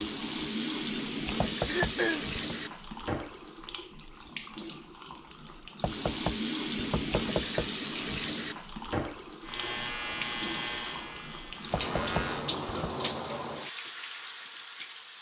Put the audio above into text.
(no speech)